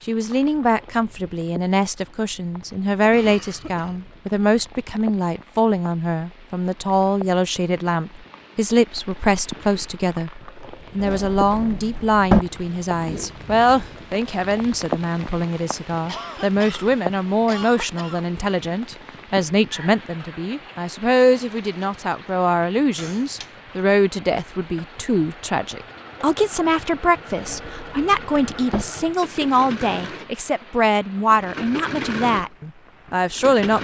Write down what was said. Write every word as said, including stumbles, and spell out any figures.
She was leaning back comfortably in a nest of cushions, in her very latest gown, with a most becoming light falling on her from the tall yellow shaded lamp. His lips were pressed close together, and there was a long, deep line between his eyes. "Well, thank heaven," said the man, pulling at his cigar, "that most women are more emotional than intelligent, as nature meant them to be. I suppose if we did not outgrow our illusions, the road to death would be too tragic." "I'll get some after breakfast. I'm not going to eat a single thing all day, except bread and water, and not much of that." "I've surely not